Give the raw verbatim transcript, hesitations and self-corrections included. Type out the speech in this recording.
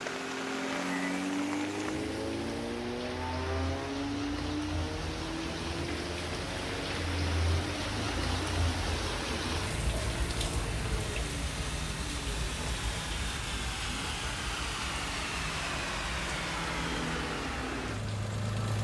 (no speech)